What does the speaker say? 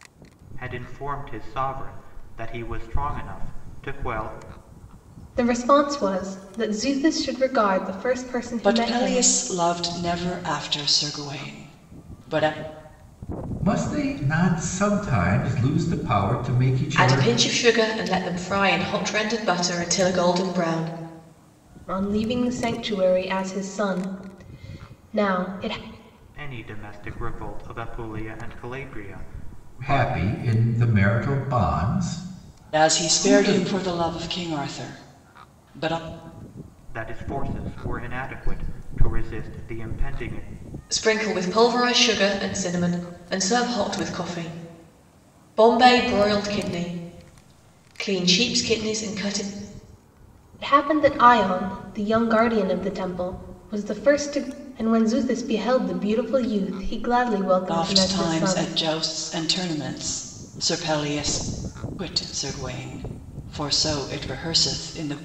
had informed his sovereign that he was strong enough to quell. The response was that Xuthus should regard the first person who met him. But Peleus loved never after Sir Gawain. Must they not sometimes lose the power to make each other? Add a pinch of sugar and let them fry in hot rendered butter until a golden brown. On leaving the sanctuary as his son. Now, any domestic revolt of Apulia and Calabria. Happy in the marital bonds. As he spared him for the love of King Arthur. That his forces were inadequate to resist the impending. Sprinkle with pulverized sugar and cinnamon, and serve hot with coffee. Bombay broiled kidney. Clean sheep's kidneys and cut it. It happened that Ion, the young guardian of the temple, was the first to, and when Xuthus beheld the beautiful youth, he gladly welcomed him as his son. Oft times at jousts and tournaments, Sir Peleus quit Sir Gawain, for so it rehearseth in the